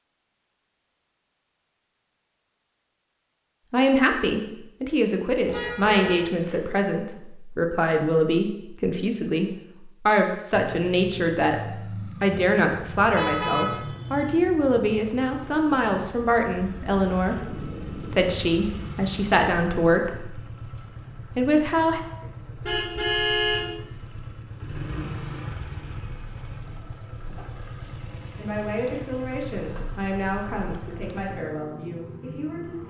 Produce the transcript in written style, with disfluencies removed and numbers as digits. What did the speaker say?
"I am happy, and he is acquitted. My engagements at present," replied Willoughby, confusedly, "are of such a nature that I dare not flatter myself—" "Our dear Willoughby is now some miles from Barton, Elinor," said she, as she sat down to work, "and with how and by way of exhilaration, I am now come to take my farewell of you. If you were to